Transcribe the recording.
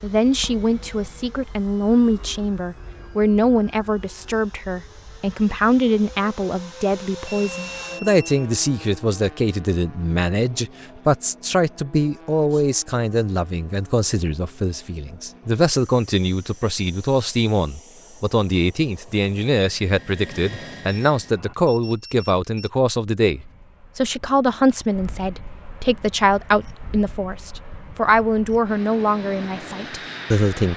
Then she went to a secret and lonely chamber where no one ever disturbed her, and compounded an apple of deadly poison. But I think the secret was that Katie didn't manage, but tried to be always kind and loving and considerate of Phil's feelings. The vessel continued to proceed with all steam on, but on the 18th, the engineer she had predicted announced that the coal would give out in the course of the day. So she called a huntsman and said, "Take the child out in the forest, for I will endure her no longer in my sight." Little thing